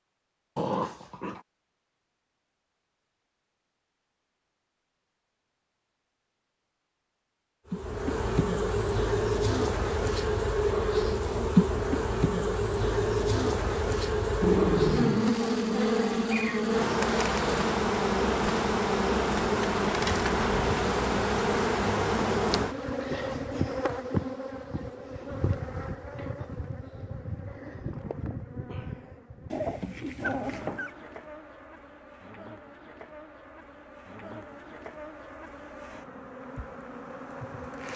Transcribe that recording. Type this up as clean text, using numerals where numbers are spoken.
(no speech)